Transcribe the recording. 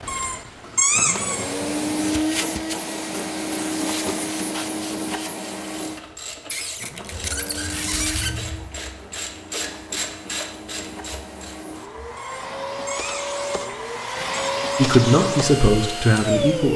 He could not be supposed to have an equal